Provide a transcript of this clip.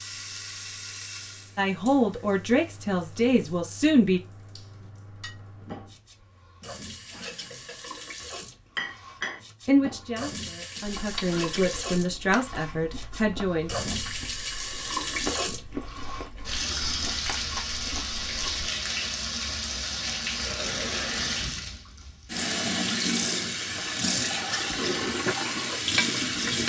Thy hold, or Drakestail's days will soon be. In which Jasper, unpuckering his lips from the Strauss effort, had joined.